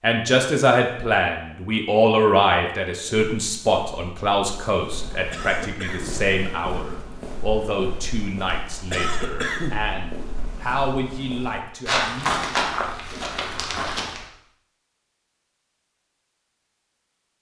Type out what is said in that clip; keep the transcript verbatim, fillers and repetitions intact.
And just as I had planned, we all arrived at a certain spot on Klaus Coast at practically the same hour, although two nights later. And how would ye like to have me?